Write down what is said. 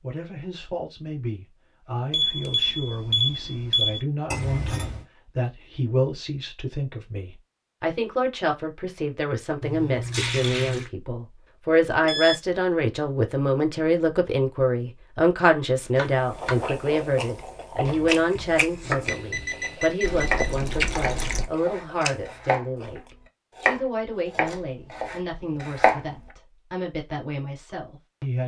Whatever his faults may be, I feel sure when he sees that I do not want him, that he will cease to think of me. I think Lord Chelford perceived there was something amiss between the young people, for his eye rested on Rachel with a momentary look of inquiry, unconscious no doubt, and quickly averted, and he went on chatting pleasantly, but he looked once or twice a little hard at Stanley Lake. She's a wide-awake young lady, and nothing the worse for that. I'm a bit that way myself. He had